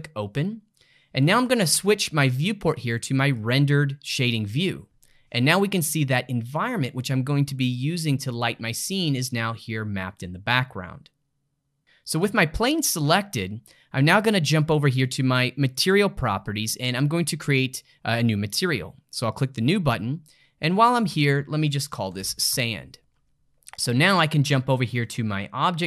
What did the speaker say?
open. And now I'm going to switch my viewport here to my rendered shading view. And now we can see that environment, which I'm going to be using to light my scene, is now here mapped in the background. So with my plane selected, I'm now going to jump over here to my material properties, and I'm going to create a new material. So I'll click the new button, and while I'm here, let me just call this sand. So now I can jump over here to my object